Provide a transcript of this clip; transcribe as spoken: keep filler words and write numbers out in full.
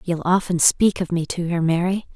You'll often speak of me to her, Mary,